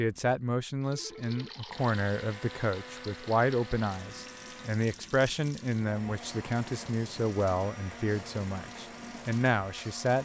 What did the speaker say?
He had sat motionless in a corner of the coach with wide open eyes, and the expression in them which the Countess knew so well and feared so much. And now she sat